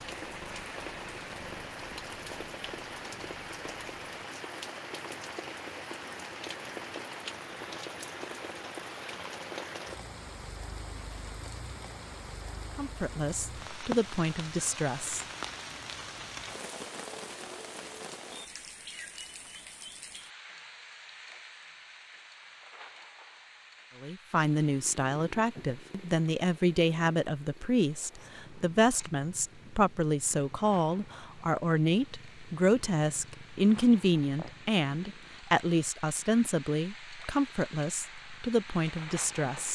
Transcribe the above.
Comfortless to the point of distress. Find the new style attractive. Then the everyday habit of the priest, the vestments, properly so called, are ornate, grotesque, inconvenient, and, at least ostensibly, comfortless to the point of distress.